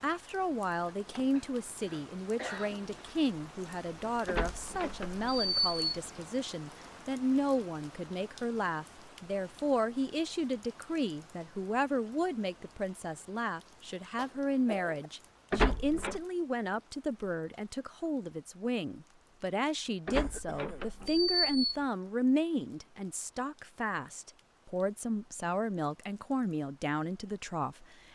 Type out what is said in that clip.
After a while they came to a city in which reigned a king who had a daughter of such a melancholy disposition that no one could make her laugh. Therefore he issued a decree that whoever would make the princess laugh should have her in marriage. She instantly went up to the bird and took hold of its wing. But as she did so, the finger and thumb remained and stuck fast. Poured some sour milk and cornmeal down into the trough,